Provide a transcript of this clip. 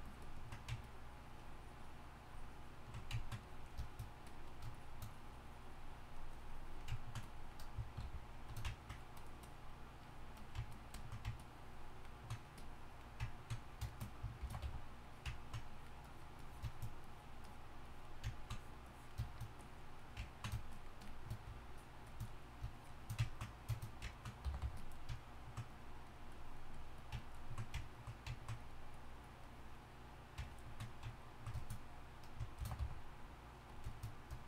(no speech)